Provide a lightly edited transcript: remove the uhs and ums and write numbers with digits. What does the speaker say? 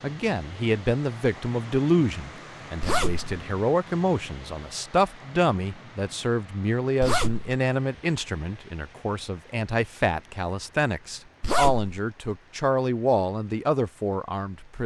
Again, he had been the victim of delusion and had wasted heroic emotions on a stuffed dummy that served merely as an inanimate instrument in a course of anti-fat calisthenics. Ollinger took Charlie Wall and the other 4 armed prisoners